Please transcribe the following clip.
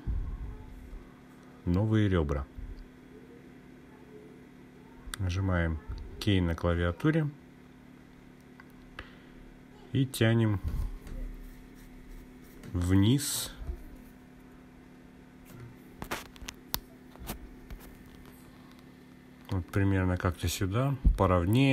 новые ребра. Нажимаем Key на клавиатуре и тянем вниз вот примерно как-то сюда, поровнее.